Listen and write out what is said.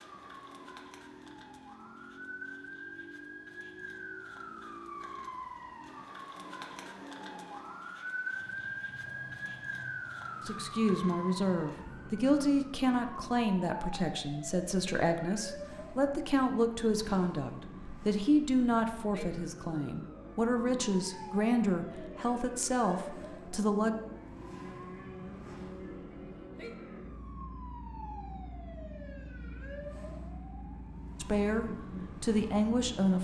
Excuse my reserve. The guilty cannot claim that protection, said Sister Agnes. Let the Count look to his conduct, that he do not forfeit his claim. What are riches, grandeur, health itself, to the luck... spare, to the anguish of an